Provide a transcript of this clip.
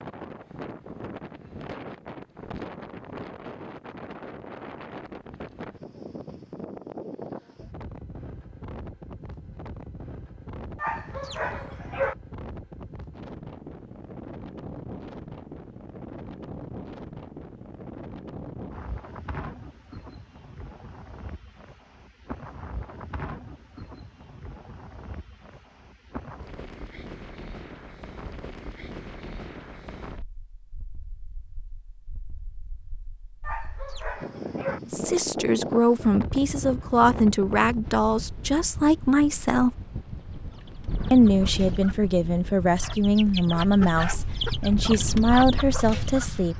Sisters grow from pieces of cloth into rag dolls just like myself. And knew she had been forgiven for rescuing the Mama Mouse, and she smiled herself to sleep